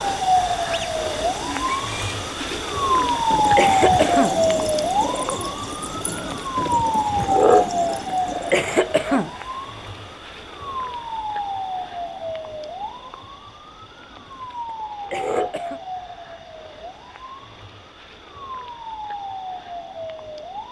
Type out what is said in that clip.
(no speech)